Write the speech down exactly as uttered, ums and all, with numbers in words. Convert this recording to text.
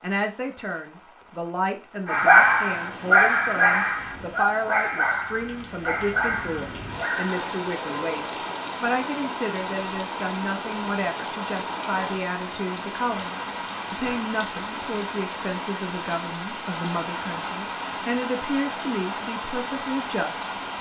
And as they turned, the light and the dark hands holding firm, the firelight was streaming from the distant door, and Mister Wicker waited. But I consider that it has done nothing whatever to justify the attitude of the colonists, paying nothing towards the expenses of the government of the mother country, and it appears to me to be perfectly just